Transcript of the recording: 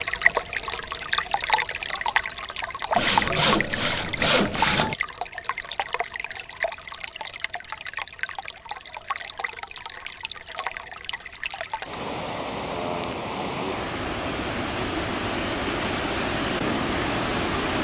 (no speech)